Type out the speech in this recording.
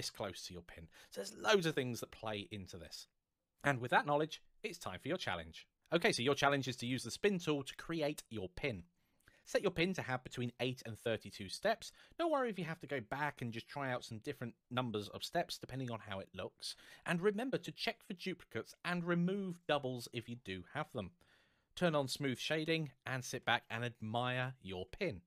is close to your pin. So there's loads of things that play into this. And with that knowledge, it's time for your challenge. Okay, so your challenge is to use the spin tool to create your pin. Set your pin to have between 8 and 32 steps. Don't worry if you have to go back and just try out some different numbers of steps depending on how it looks. And remember to check for duplicates and remove doubles if you do have them. Turn on smooth shading and sit back and admire your pin.